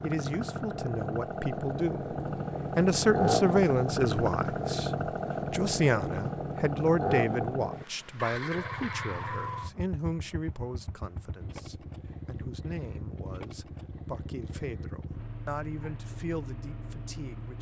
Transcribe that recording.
It is useful to know what people do, and a certain surveillance is wise. Josiana had Lord David watched by a little creature of hers, in whom she reposed confidence, and whose name was Barkilphedro. Not even to feel the deep fatigue which